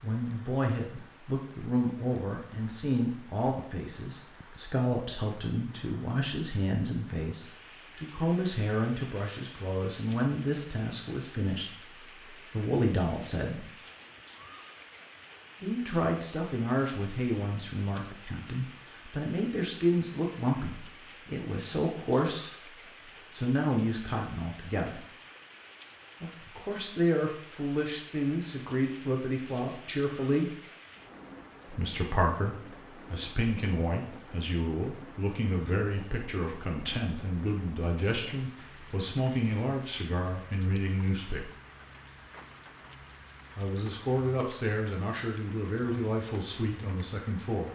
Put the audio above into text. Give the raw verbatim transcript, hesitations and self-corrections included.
When the boy had looked the room over and seen all the faces, Scollops helped him to wash his hands and face, to comb his hair, and to brush his clothes, and when this task was finished, the woolly doll said, "We tried stuffing ours with hay once," remarked the Captain, "but it made their skins look lumpy, it was so coarse, so now we use cotton altogether." "Of course they are foolish things," agreed Flippityflop, cheerfully. Mister Parker, as pink and white as usual, looking the very picture of content and good digestion, was smoking a large cigar and reading a newspaper. I was escorted upstairs and ushered into a very delightful suite on the second floor.